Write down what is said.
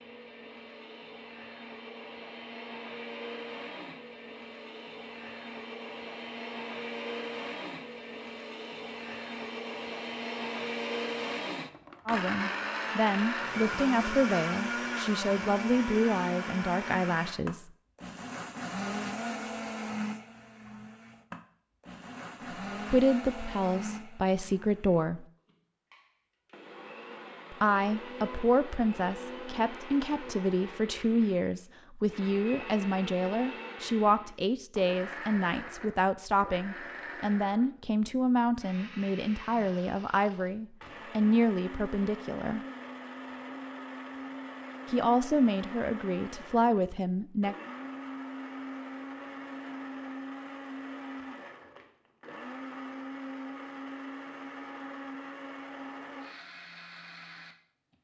Then, lifting up her veil, she showed lovely blue eyes and dark eyelashes. Quitted the palace by a secret door. I, a poor princess, kept in captivity for 2 years, with you as my jailer, she walked 8 days and nights without stopping, and then came to a mountain made entirely of ivory, and nearly perpendicular. He also made her agree to fly with him next.